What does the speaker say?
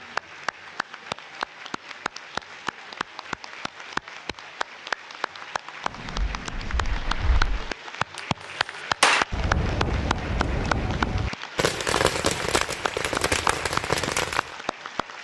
(no speech)